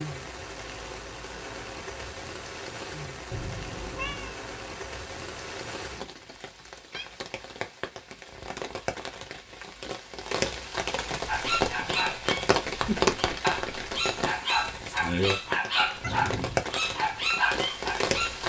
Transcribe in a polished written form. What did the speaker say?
Ayo.